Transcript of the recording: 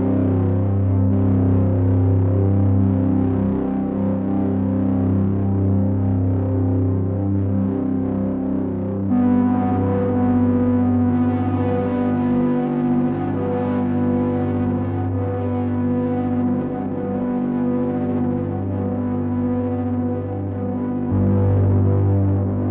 (no speech)